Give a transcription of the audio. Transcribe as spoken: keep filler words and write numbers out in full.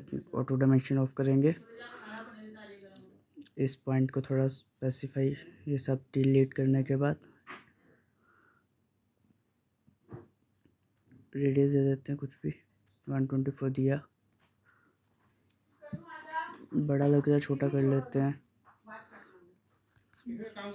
Auto dimension of करेंगे, इस point को थोड़ा स्पेसिफाई ये सब डिलीट करने के बाद रेडियस दे देते हैं कुछ भी, वन ट्वेंटी फोर दिया, बड़ा लग रहा है छोटा कर लेते हैं।